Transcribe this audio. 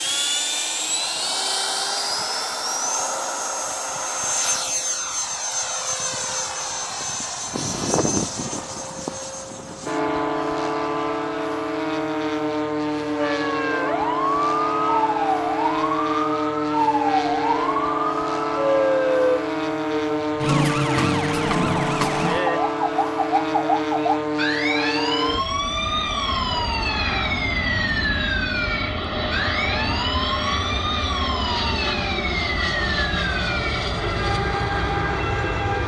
(no speech)